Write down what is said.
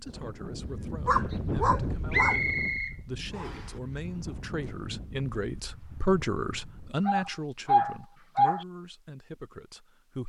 to Tartarus were thrown, never to come out again. The shades or manes of traitors, ingrates, perjurers, unnatural children, murderers, and hypocrites, who